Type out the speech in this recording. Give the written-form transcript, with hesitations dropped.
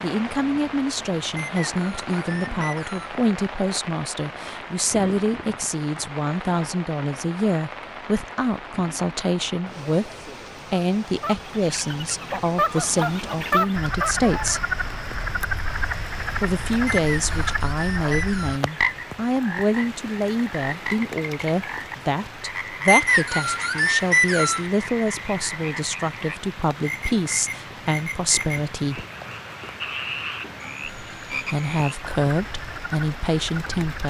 The incoming administration has not even the power to appoint a postmaster whose salary exceeds $1,000 a year without consultation with and the acquiescence of the Senate of the United States. For the few days which I may remain, I am willing to labor in order that catastrophe shall be as little as possible destructive to public peace and prosperity. And have curbed an impatient temper